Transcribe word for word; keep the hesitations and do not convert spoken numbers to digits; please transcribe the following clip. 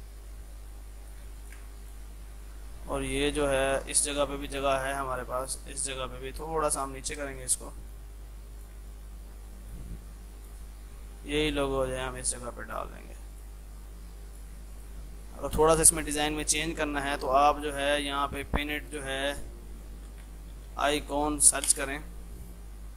और ये जो है इस जगह पे भी जगह है हमारे पास, इस जगह पे भी थोड़ा सा हम नीचे करेंगे इसको, यही लोगो जो है हम इस जगह पे डाल देंगे। अगर थोड़ा सा इसमें डिज़ाइन में चेंज करना है तो आप जो है यहाँ पे पिन इट जो है आइकॉन सर्च करें,